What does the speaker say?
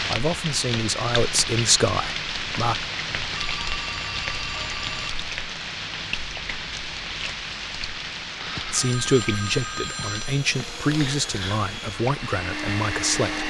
I've often seen these islets in the sky, marked seems to have been injected on an ancient pre-existing line of white granite and mica slate.